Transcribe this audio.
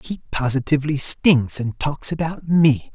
He positively stinks and talks about me.